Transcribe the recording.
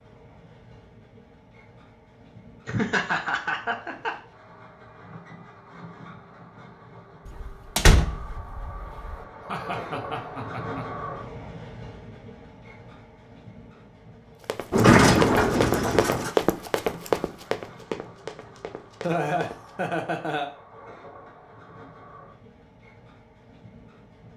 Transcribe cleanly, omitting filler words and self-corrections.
(no speech)